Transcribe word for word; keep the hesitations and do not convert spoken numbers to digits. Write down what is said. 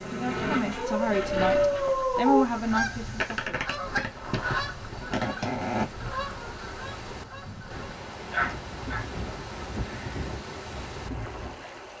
I promise to hurry tonight. Then we'll have a nice little supper.